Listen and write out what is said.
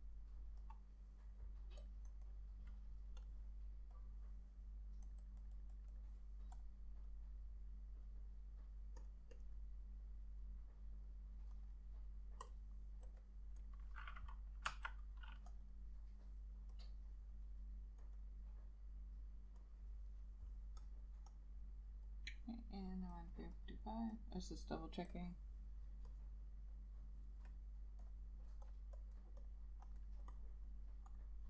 And 155. I was just double checking.